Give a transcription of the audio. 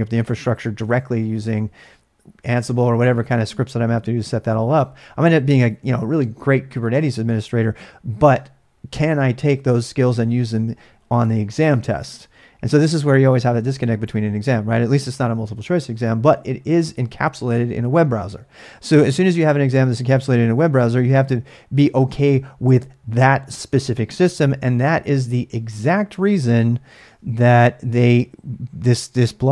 the infrastructure directly using Ansible or whatever kind of scripts that I'm going to have to do to set that all up. I'm going to end up being a really great Kubernetes administrator, but can I take those skills and use them on the exam test? And so this is where you always have a disconnect between an exam, right? At least it's not a multiple choice exam, but it is encapsulated in a web browser. So as soon as you have an exam that's encapsulated in a web browser, you have to be okay with that specific system. And that is the exact reason that this blog